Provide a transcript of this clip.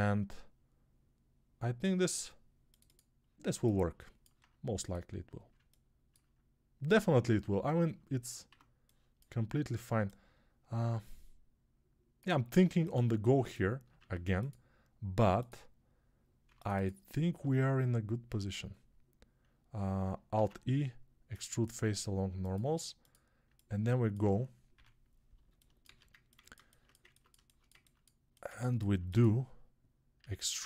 And I think this will work. Most likely it will. Definitely it will. I mean, it's completely fine. Yeah, I'm thinking on the go here again, but I think we are in a good position. Alt-E, extrude face along normals, and then we go and we do extrude